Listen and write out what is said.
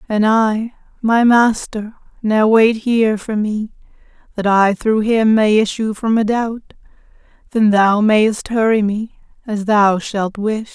And I, my master, now wait here for me, that I through him may issue from a doubt. Then thou mayest hurry me, as thou shalt wish.